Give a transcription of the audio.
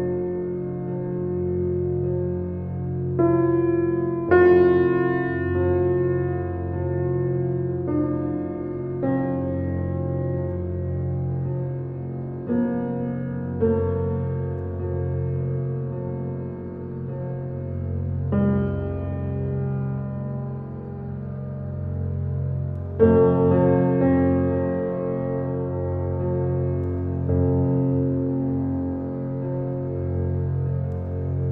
(no speech)